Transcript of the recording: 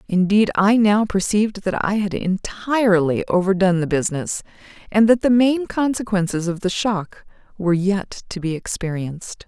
Indeed, I now perceived that I had entirely overdone the business, and that the main consequences of the shock were yet to be experienced.